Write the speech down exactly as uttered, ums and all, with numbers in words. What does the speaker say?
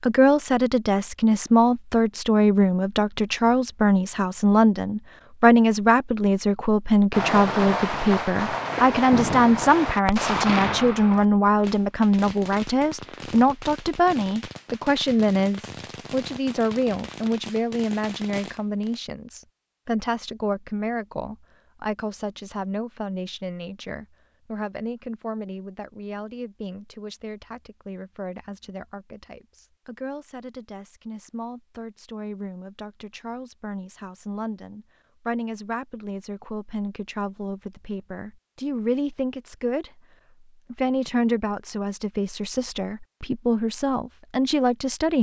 A girl sat at a desk in a small third-story room of Doctor Charles Burney's house in London, writing as rapidly as her quill pen could travel over the paper. I can understand some parents letting their children run wild and become novel writers, not Doctor Burney. The question then is, which of these are real and which barely imaginary combinations? Fantastical or chimerical, I call such as have no foundation in nature, nor have any conformity with that reality of being to which they are tactically referred as to their archetypes. A girl sat at a desk in a small third-story room of Doctor Charles Burney's house in London, writing as rapidly as her quill pen could travel over the paper. "Do you really think it's good?" Fanny turned about so as to face her sister, People herself, and she liked to study